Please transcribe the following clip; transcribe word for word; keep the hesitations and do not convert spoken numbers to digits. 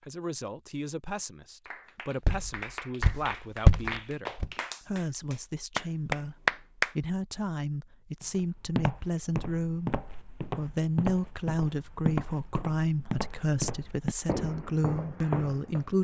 As a result, he is a pessimist, but a pessimist who is black without being bitter. Hers was this chamber. In her time it seemed to me a pleasant room, for then no cloud of grief or crime had cursed it with a settled gloom. Funeral included